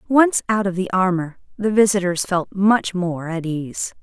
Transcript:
Once out of the armor, the visitors felt much more at ease.